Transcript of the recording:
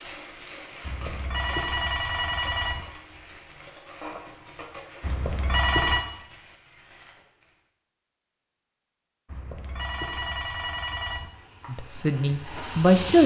Sydney by Phil